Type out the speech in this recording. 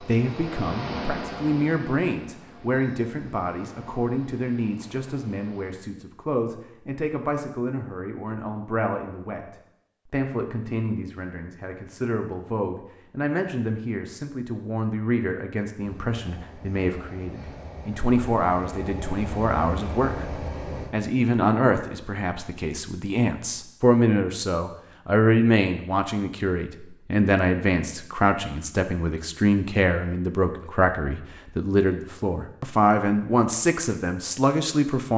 They have become practically mere brains, wearing different bodies according to their needs, just as men wear suits of clothes and take a bicycle in a hurry or an umbrella in the wet. A pamphlet containing these renderings had a considerable vogue, and I mention them here simply to warn the reader against the impression they may have created. In 24 hours they did 24 hours of work, as even on Earth is perhaps the case with the ants. For a minute or so I remained watching the curate, and then I advanced, crouching and stepping with extreme care amid the broken crockery that littered the floor. 5 and once 6 of them sluggishly performed